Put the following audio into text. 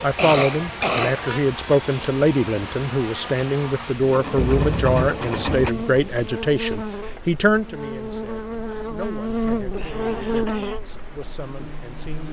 I followed him, and after he had spoken to Lady Linton, who was standing with the door of her room ajar in a state of great agitation, he turned to me and said, "No one can have heard the verdict was summoned and seen